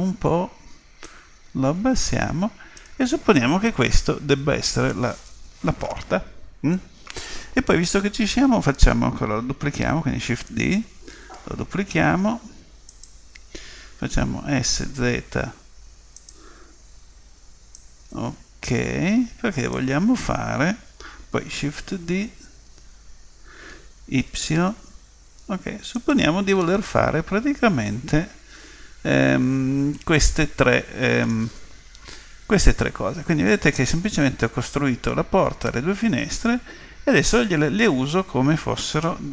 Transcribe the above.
un po', lo abbassiamo e supponiamo che questo debba essere la porta. E poi, visto che ci siamo, facciamo ancora, lo duplichiamo, quindi Shift D, lo duplichiamo, facciamo SZ, ok, perché vogliamo fare, poi Shift D, Y, ok, supponiamo di voler fare praticamente queste tre cose. Quindi vedete che semplicemente ho costruito la porta, le due finestre, e adesso le uso come fossero